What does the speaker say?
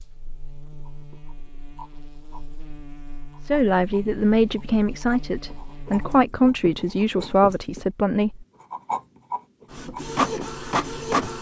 So lively that the Major became excited, and quite contrary to his usual suavity, said bluntly,